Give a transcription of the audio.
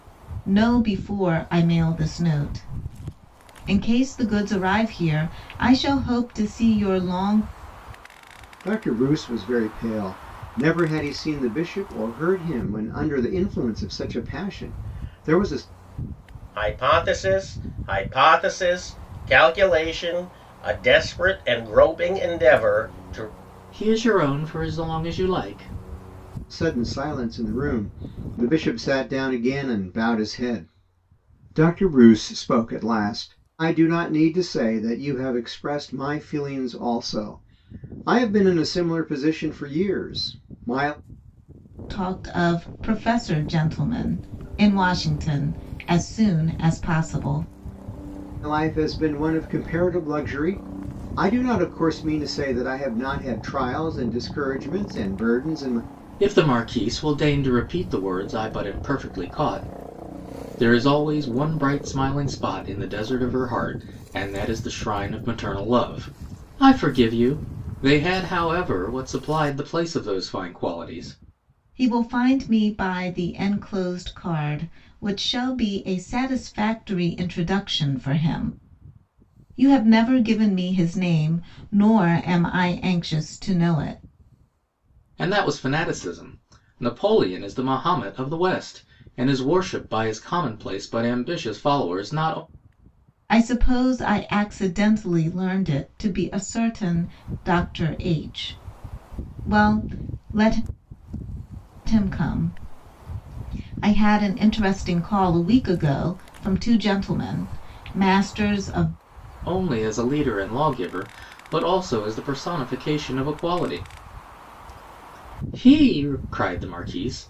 Know before I mail this note. In case the goods arrive here, I shall hope to see your long... Dr. Bruce was very pale. Never had he seen the bishop or heard him when under the influence of such a passion. There was a... Hypothesis, calculation, a desperate and groping endeavor to... He is your own for as long as you like. Sudden silence in the room. The bishop sat down again and bowed his head. Dr. Bruce spoke at last. I do not need to say that you have expressed my feelings also. I have been in a similar position for years. Talked of Professor Gentleman in Washington as soon as possible. Life has been one of comparative luxury. I do not, of course, mean to say that I have not had trials and discouragements and burdens in my... If the Marquise will deign to repeat the words I but imperfectly caught. There is always one bright smiling spot in the desert of her heart, and that is the shrine of maternal love. I forgive you. They had, however, what supplied the place of those fine qualities. He will find me by the enclosed card, which shall be a satisfactory introduction for him. You have never given me his name, nor am I anxious to know it. And that was fanaticism. Napoleon is the Mahomet of the West, and is worshipped by his commonplace but ambitious followers, not... I suppose I accidentally learned it to be a certain Dr. H. Well, let him come. I had an interesting call a week ago from 2 gentlemen, masters of... Only as a leader and lawgiver, but also as the personification of equality. He, cried the Marquise,